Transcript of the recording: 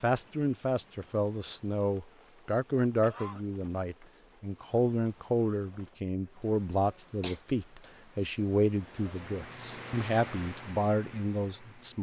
Faster and faster fell the snow, darker and darker grew the night, and colder became poor Blot's little feet as she waded through the drifts, unhappy, barred in those small